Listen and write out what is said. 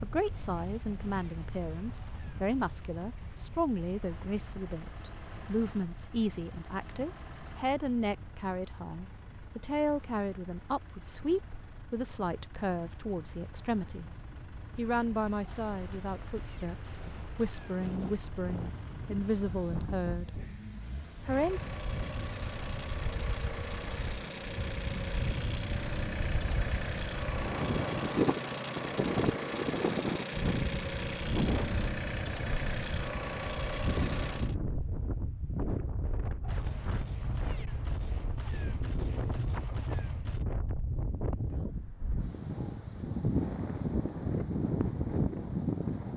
of great size and commanding appearance, very muscular, strongly though gracefully built, movements easy and active, head and neck carried high, the tail carried with an upward sweep with a slight curve towards the extremity. He ran by my side without footsteps, whispering, invisible and heard.